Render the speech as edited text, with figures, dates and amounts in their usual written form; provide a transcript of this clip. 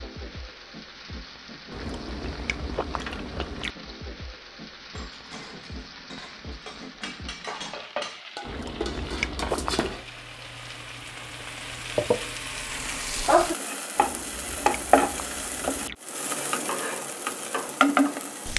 (no speech)